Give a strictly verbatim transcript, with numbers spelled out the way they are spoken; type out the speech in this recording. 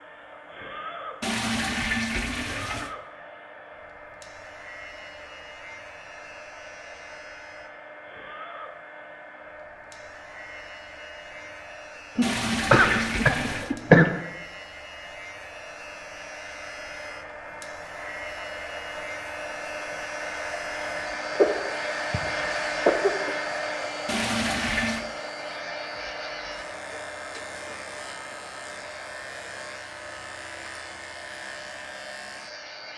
(no speech)